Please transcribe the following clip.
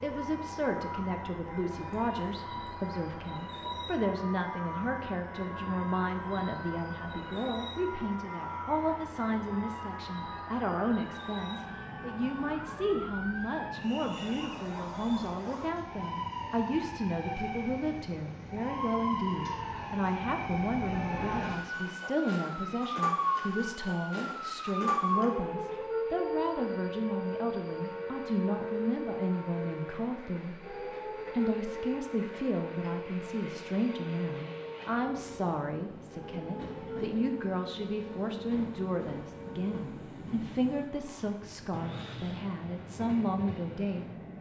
It was absurd to connect her with Lucy Rogers, observed Kenneth, for there's nothing in her character to remind one of the unhappy girl. We painted out all the signs in this section at our own expense, that you might see how much more beautiful your homes are without them. I used to know the people who lived here very well indeed, and I have been wondering why Woodhouse was still in their possession. He was tall, straight, and robust, though rather verging on the elderly. I do not remember anyone named Caulfield, and I scarcely feel that I can see a stranger now." "I'm sorry," said Kenneth, "that you girls should be forced to endure this." Again he fingered the silk scarf that had, at some long ago date,